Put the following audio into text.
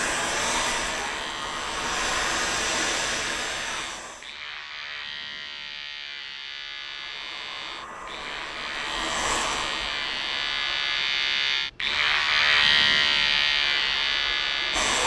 (no speech)